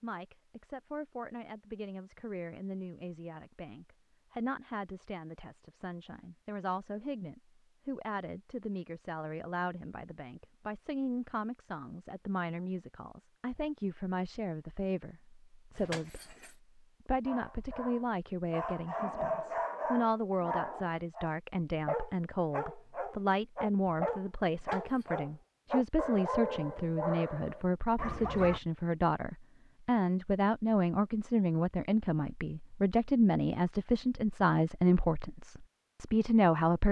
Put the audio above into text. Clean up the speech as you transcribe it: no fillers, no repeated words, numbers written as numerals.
Mike, except for a fortnight at the beginning of his career in the New Asiatic Bank, had not had to stand the test of sunshine. There was also Hignett, who added to the meager salary allowed him by the bank by singing comic songs at the minor music halls. "I thank you for my share of the favor," said Elizabeth, "but I do not particularly like your way of getting husbands." When all the world outside is dark and damp and cold, the light and warmth of the place are comforting. She was busily searching through the neighborhood for a proper situation for her daughter, and, without knowing or considering what their income might be, rejected many as deficient in size and importance. It must be to know how a person